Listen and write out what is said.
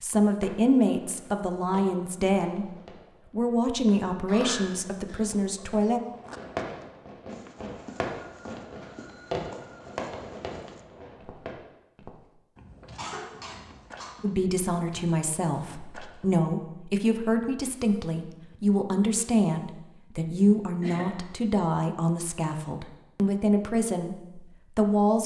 Some of the inmates of the lion's den were watching the operations of the prisoner's toilet. Would be dishonor to myself. No, if you've heard me distinctly, you will understand that you are not to die on the scaffold. Within a prison, the walls